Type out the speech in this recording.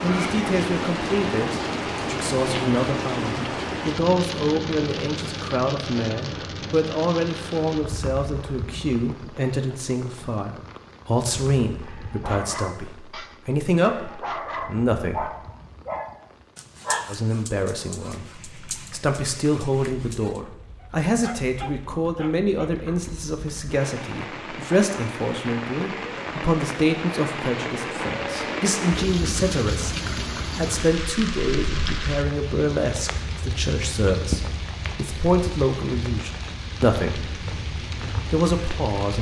When these details were completed, which exhausted another hour, the door was opened and the anxious crowd of men, who had already formed themselves into a queue, entered in single file. "All serene," replied Stumpy. "Anything up?" "Nothing." It was an embarrassing one. Stumpy still holding the door. I hesitate to recall the many other instances of his sagacity, which rest, unfortunately, upon the statements of prejudiced friends. This ingenious satirist had spent 2 days in preparing a burlesque of the church service, with pointed local allusion. "Nothing." There was a pause.